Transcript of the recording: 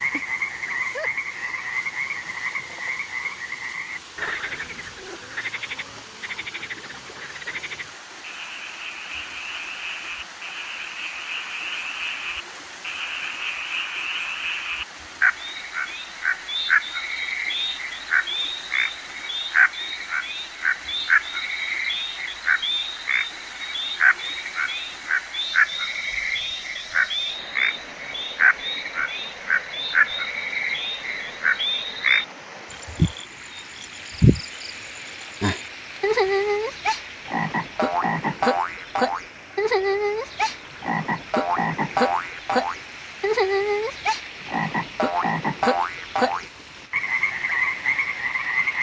(no speech)